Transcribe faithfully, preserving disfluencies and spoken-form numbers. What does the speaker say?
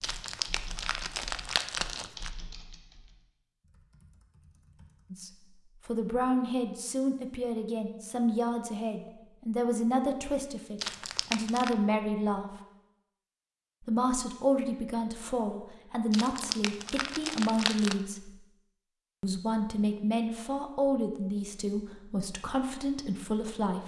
For the brown head soon appeared again some yards ahead, and there was another twist of it, and another merry laugh. The mast had already begun to fall, and the nuts lay thickly among the leaves. It was one to make men far older than these two most confident and full of life.